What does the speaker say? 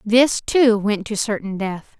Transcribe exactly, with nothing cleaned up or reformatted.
This too went to certain death.